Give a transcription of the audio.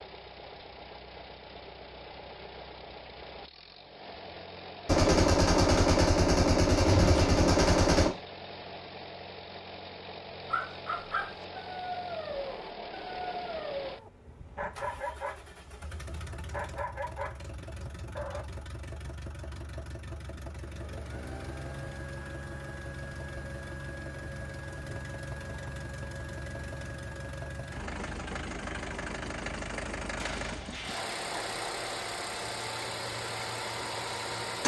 (no speech)